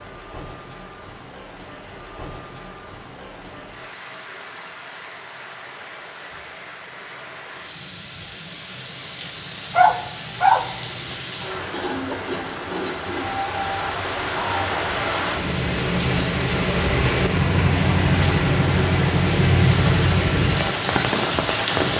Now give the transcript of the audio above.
(no speech)